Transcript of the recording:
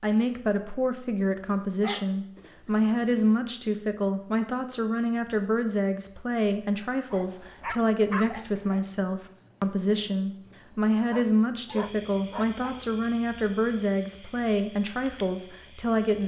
I make but a poor figure at composition. My head is much too fickle, my thoughts are running after birds' eggs, play, and trifles, till I get vexed with myself. Composition. My head is much too fickle, my thoughts are running after birds' eggs, play, and trifles, till I get